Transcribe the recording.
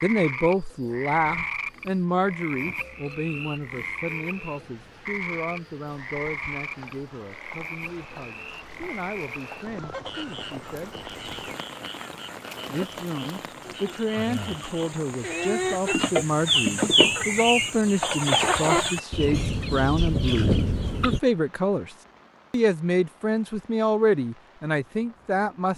Then they both laughed, and Marjorie, obeying one of her sudden impulses, threw her arms around Dora's neck and gave her a cousinly hug. "You and I will be friends, too," she said. This room, which her aunt had told her was just opposite Marjorie's, was all furnished in the softest shades of brown and blue, her favorite colors. "She has made friends with me already, and I think that must